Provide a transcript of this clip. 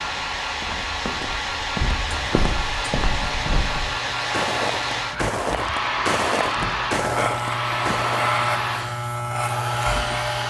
(no speech)